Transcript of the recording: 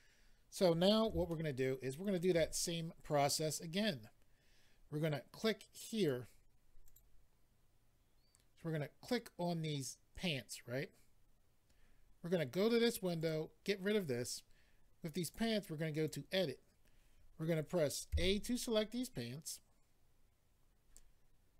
So now what we're going to do is we're going to do that same process again. We're going to click here. So we're going to click on these pants, right? We're going to go to this window, get rid of this. With these pants, we're going to go to edit. We're going to press A to select these pants.